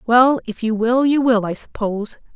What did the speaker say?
Well, if you will, you will, I suppose.